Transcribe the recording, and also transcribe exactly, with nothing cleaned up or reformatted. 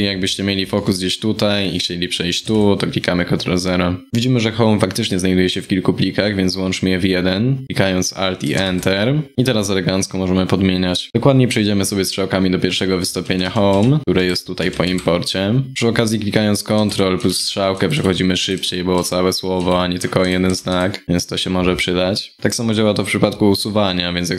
Jakbyście mieli fokus gdzieś tutaj i chcieli przejść tu, to klikamy Ctrl zero. Widzimy, że Home faktycznie znajduje się w kilku plikach, więc złączmy je w jeden, klikając Alt i Enter. I teraz elegancko możemy podmieniać. Dokładnie przejdziemy sobie strzałkami do pierwszego wystąpienia Home, które jest tutaj po imporcie. Przy okazji klikając Ctrl plus strzałkę przechodzimy szybciej, bo całe słowo, a nie tylko jeden znak, więc to się może przydać. Tak samo działa to w przypadku usuwania, więc jak